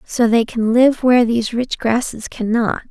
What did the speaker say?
so they can live where these rich grasses cannot.